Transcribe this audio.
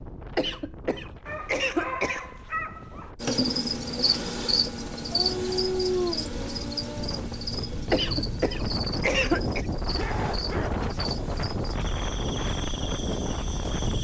(no speech)